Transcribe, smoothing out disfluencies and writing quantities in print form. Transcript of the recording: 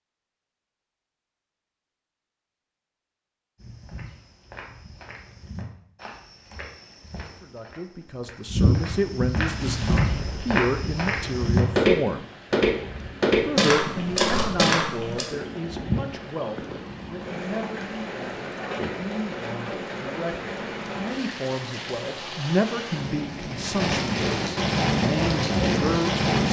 Productive because the service it renders does not appear in material form. Further, in the economic world, there is much wealth that will never be added to anyone directly. Many forms of wealth never can be consumption goods, names and shirts or